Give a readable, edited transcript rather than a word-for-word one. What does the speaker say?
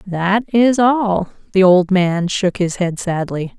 That is all. The old man shook his head sadly.